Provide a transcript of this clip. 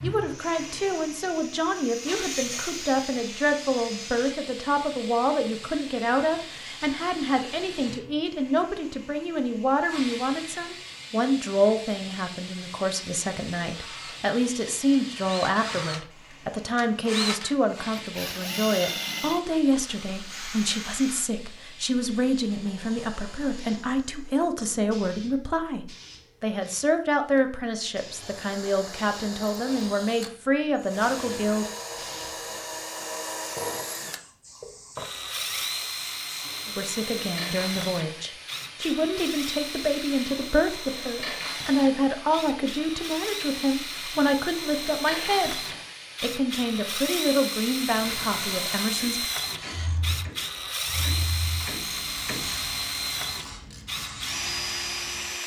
You would have cried too, and so would Johnny if you had been cooped up in a dreadful old berth at the top of a wall that you couldn't get out of, and hadn't had anything to eat, and nobody to bring you any water when you wanted some. One droll thing happened in the course of the second night. At least it seemed droll afterward. At the time, Katie was too uncomfortable to enjoy it. All day yesterday, when she wasn't sick, she was raging at me from the upper berth, and I too ill to say a word in reply. They had served out their apprenticeships, the kindly old captain told them, and were made free of the nautical guild. Were sick again during the voyage. She wouldn't even take the baby into the berth with her, and I've had all I could do to manage with him when I couldn't lift up my head. It contained a pretty little green-bound copy of Emerson's